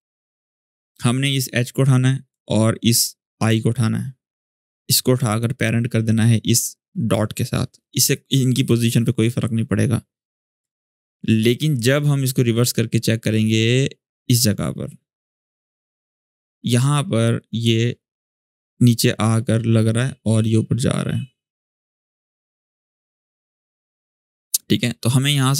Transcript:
हमने इस h को उठाना है और इस i को उठाना है। इसको उठाकर पेरेंट कर देना है इस डॉट के साथ। इससे इनकी पोजीशन पे कोई फ़र्क नहीं पड़ेगा। लेकिन जब हम इसको रिवर्स करके चेक करेंगे इस जगह पर, यहाँ पर ये नीचे आकर लग रहा है और ये ऊपर जा रहा है। ठीक है, तो हमें यहाँ से